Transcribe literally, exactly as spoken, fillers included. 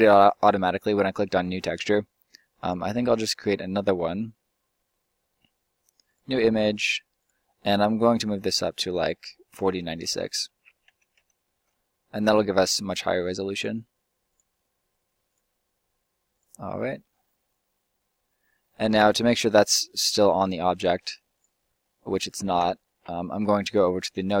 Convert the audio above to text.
it automatically when I clicked on new texture. Um, I think I'll just create another one. New image, and I'm going to move this up to like forty ninety-six. And that'll give us much higher resolution. Alright. And now to make sure that's still on the object, which it's not, um, I'm going to go over to the node